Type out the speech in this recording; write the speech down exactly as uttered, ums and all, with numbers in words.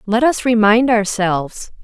Let us remind ourselves